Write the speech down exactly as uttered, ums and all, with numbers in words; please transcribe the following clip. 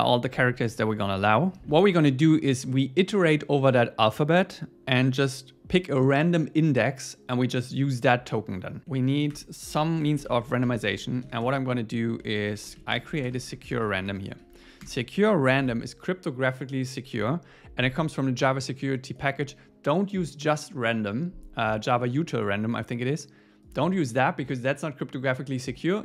all the characters that we're gonna allow. What we're gonna do is we iterate over that alphabet and just pick a random index, and we just use that token then. We need some means of randomization, and what I'm gonna do is I create a secure random here. Secure random is cryptographically secure, and it comes from the Java security package. Don't use just random, uh, Java util random, I think it is. Don't use that because that's not cryptographically secure.